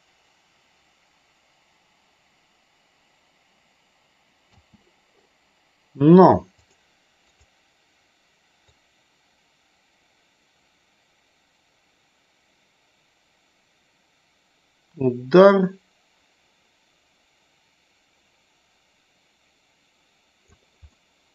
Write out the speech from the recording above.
No. Удар.